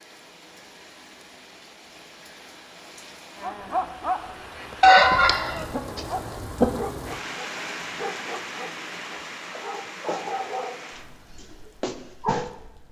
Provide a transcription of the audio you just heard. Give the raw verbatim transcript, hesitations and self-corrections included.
(no speech)